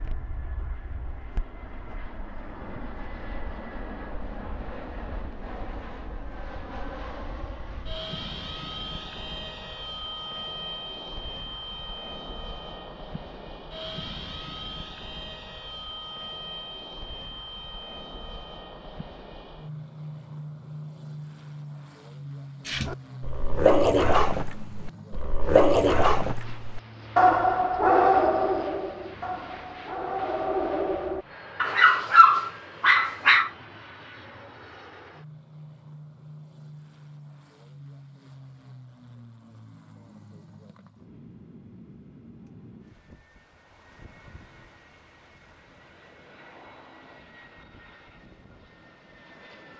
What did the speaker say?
(no speech)